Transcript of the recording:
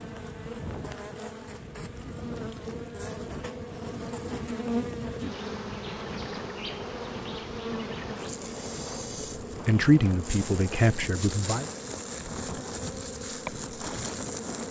and treating the people they captured with violence.